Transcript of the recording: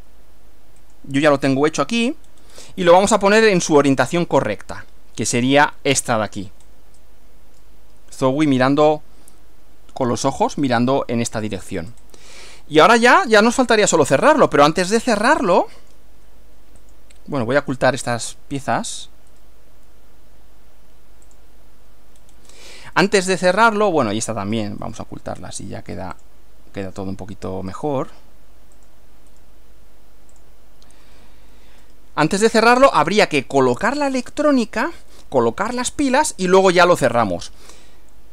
Yo ya lo tengo hecho aquí. Y lo vamos a poner en su orientación correcta, que sería esta de aquí. Zowie mirando con los ojos, mirando en esta dirección. Y ahora ya nos faltaría solo cerrarlo, pero antes de cerrarlo... Bueno, voy a ocultar estas piezas. Antes de cerrarlo, bueno, y esta también, vamos a ocultarla, así ya queda todo un poquito mejor. Antes de cerrarlo, habría que colocar la electrónica, colocar las pilas y luego ya lo cerramos.